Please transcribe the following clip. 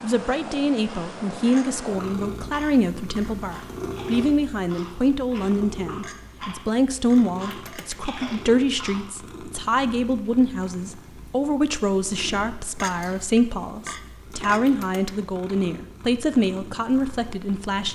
It was a bright day in April when he and Gascoigne rode clattering out through Temple Bar, leaving behind them quaint old London town, its blank stone wall, its crooked, dirty streets, its high-gabled wooden houses, over which rose the sharp spire of St. Paul's, towering high into the golden air, plates of mail caught and reflected in flashing